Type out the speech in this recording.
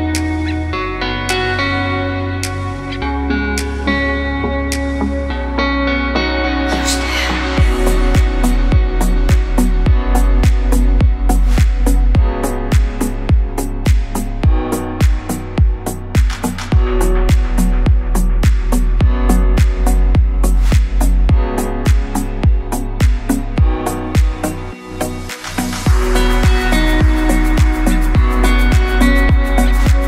(no speech)